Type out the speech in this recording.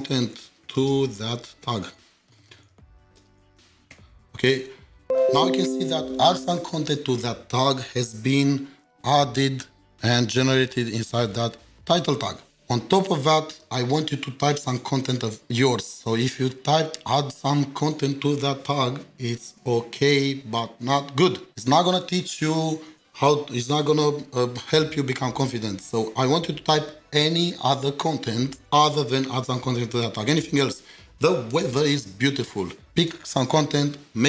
content to that tag. Okay, now you can see that artisan content to that tag has been added and generated inside that title tag. On top of that, I want you to type some content of yours. So if you typed add some content to that tag, it's okay, but not good. It's not gonna teach you how, it's not gonna help you become confident. So I want you to type any other content other than add some content to that tag. Anything else. The weather is beautiful. Pick some content,